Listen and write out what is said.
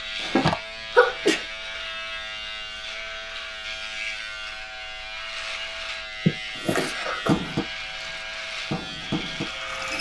(no speech)